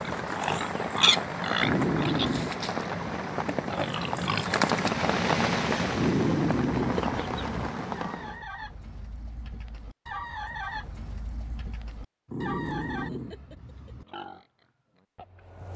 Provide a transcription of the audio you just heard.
(no speech)